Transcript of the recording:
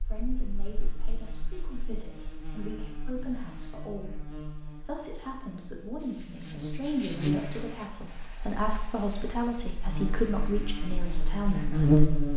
Friends and neighbours paid us frequent visits, and we kept open house for all. Thus it happened that one evening a stranger rode up to the castle and asked for hospitality, as he could not reach the nearest town that night.